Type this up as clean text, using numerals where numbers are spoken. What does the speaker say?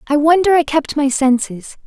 I wonder I kept my senses.